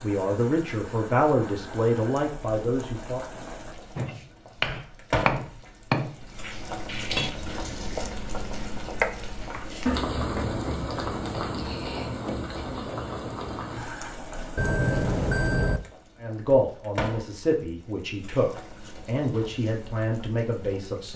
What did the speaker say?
We are the richer for valor displayed alike by those who fought. And the Gulf on the Mississippi, which he took, and which he had planned to make a base of